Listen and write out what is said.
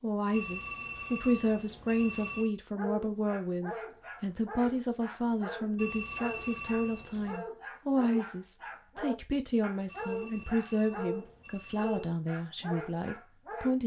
O Isis, who preserves grains of wheat from rubber whirlwinds, and the bodies of our fathers from the destructive toil of time. O Isis, take pity on my son and preserve him. "A flower down there," she replied, pointing